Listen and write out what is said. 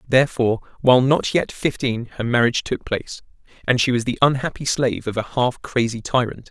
Therefore, while not yet 15, her marriage took place, and she was the unhappy slave of a half-crazy tyrant.